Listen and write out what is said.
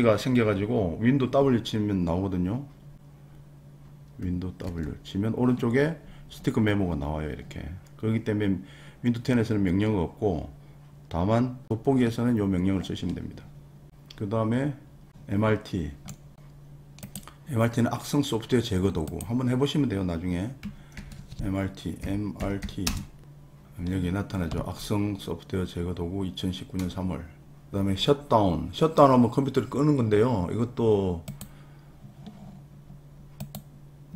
가 생겨가지고 윈도우 W 치면 나오거든요. 윈도우 W 치면 오른쪽에 스티커 메모가 나와요. 이렇게. 그렇기 때문에 윈도우 10에서는 명령어가 없고 다만 돋보기에서는 이 명령을 쓰시면 됩니다. 그 다음에 MRT는 악성 소프트웨어 제거 도구. 한번 해보시면 돼요. 나중에 MRT 여기에 나타나죠. 악성 소프트웨어 제거 도구 2019년 3월. 그 다음에 셧다운 하면 컴퓨터를 끄는 건데요. 이것도